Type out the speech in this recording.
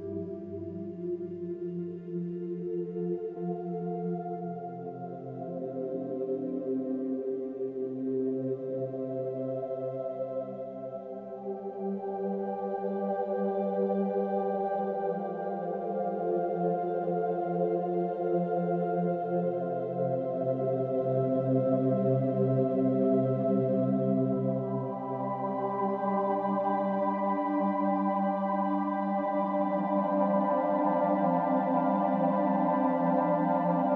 (no speech)